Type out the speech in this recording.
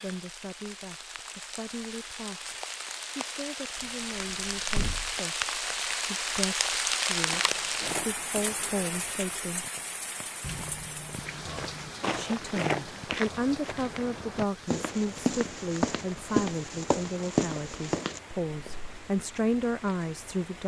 When the sudden breath was suddenly past, he saw that he remained in the same spot, his breast weird, his whole form shaking. She turned, and under cover of the darkness moved swiftly and silently from the locality, paused, and strained her eyes through the